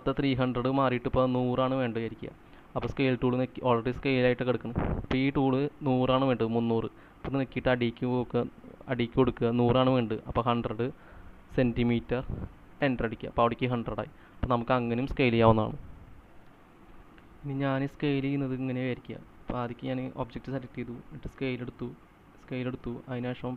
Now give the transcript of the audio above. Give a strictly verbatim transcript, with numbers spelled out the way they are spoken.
ഇപ്പോൾ three hundred മാറിയിട്ട് ഇപ്പോൾ നൂറാണ് വേണ്ടത് വിചാരിക്കുക. അപ്പോൾ സ്കെയിൽ ടൂൾ നെക്കി ഓൾറെഡി സ്കെയിലായിട്ട് കിടക്കണം. അപ്പോൾ ഈ ടൂള് നൂറാണ് വേണ്ടത്, മുന്നൂറ്. അപ്പോൾ നെക്കിയിട്ട് അടിക്ക് നോക്കുക, അടിക്ക് കൊടുക്കുക, നൂറാണ് വേണ്ടത്. അപ്പോൾ ഹൺഡ്രഡ് സെൻറ്റിമീറ്റർ എൻ്റർ അടിക്കുക. അപ്പോൾ അവിടേക്ക് ഹൺഡ്രഡായി. അപ്പോൾ നമുക്ക് അങ്ങനെയും സ്കെയിൽ ചെയ്യാവുന്നതാണ്. ഇനി ഞാൻ സ്കെയിൽ ചെയ്യുന്നത് ഇങ്ങനെ വിചാരിക്കുക. അപ്പോൾ ആദ്യം ഞാൻ ഒബ്ജക്റ്റ് സെലക്ട് ചെയ്തു, എന്നിട്ട് സ്കെയിൽ എടുത്തു സ്കെയിൽ എടുത്തു അതിനുശേഷം